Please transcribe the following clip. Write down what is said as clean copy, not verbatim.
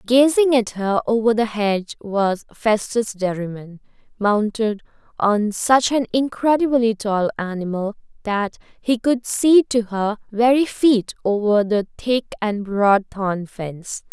Gazing at her over the hedge was Festus Derriman, mounted on such an incredibly tall animal that he could see to her very feet over the thick and broad thorn fence.